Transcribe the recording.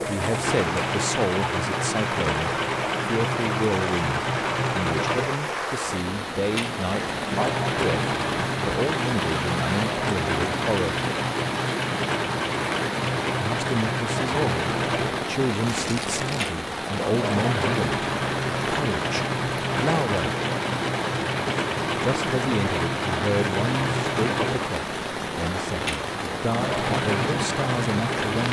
We have said that the soul has its cyclone, fearful whirlwind, in which heaven, the sea, day, night, life, death, are all mingled in unimpalpable horror. Master Nicholas is over. Children sleep soundly, and old men heavily. Courage! Louder! Just as he entered it, he heard one stroke of the clock, then a second. Dark, like the red stars enough to run